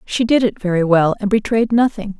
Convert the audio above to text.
She did it very well and betrayed nothing.